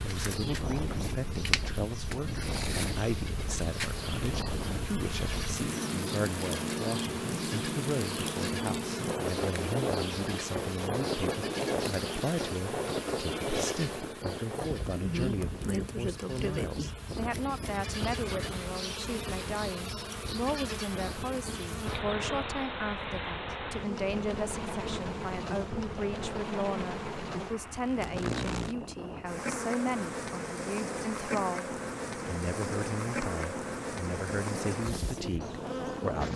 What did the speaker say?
There was a little green carpet with trellis work and ivy at the side of our cottage, through which I could see the garden where I was walking, and to the road before the house. And when the hen was reading something in the newspaper, I'd apply to her, take up a stick, and go forth on a journey of 3 or 4 miles. They had not there to meddle with me while the sheep lay dying, nor was it in their policy, for a short time after that, to endanger their succession by an open breach with Lorna, whose tender age and beauty held so many of the youth in thrall. I never heard him reply. I never heard him say he was fatigued or out of